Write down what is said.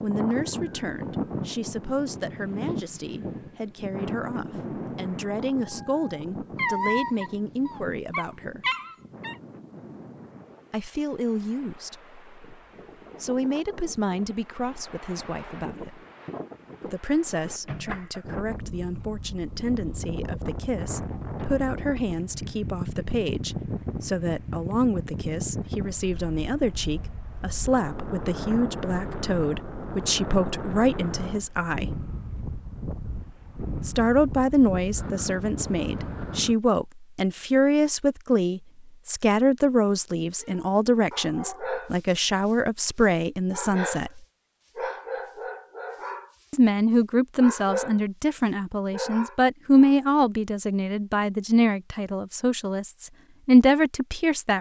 When the nurse returned, she supposed that Her Majesty had carried her off, and dreading a scolding, delayed making inquiry about her. "I feel ill-used." So he made up his mind to be cross with his wife about it. The princess, trying to correct the unfortunate tendency of the kiss, put out her hands to keep off the page, so that, along with the kiss, he received on the other cheek a slap with the huge black toad, which she poked right into his eye. Startled by the noise the servants made, she woke, and furious with glee, scattered the rose leaves in all directions, like a shower of spray in the sunset. Men who group themselves under different appellations, but who may all be designated by the generic title of socialists, endeavored to pierce that